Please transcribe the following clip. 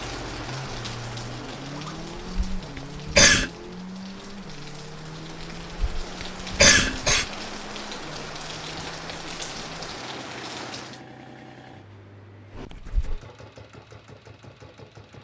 (no speech)